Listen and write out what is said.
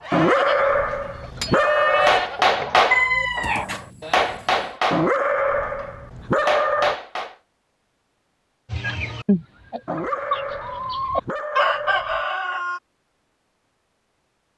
(no speech)